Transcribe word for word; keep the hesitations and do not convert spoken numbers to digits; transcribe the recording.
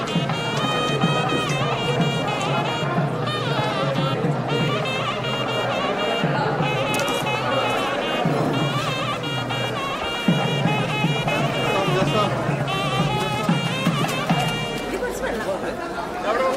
(no speech)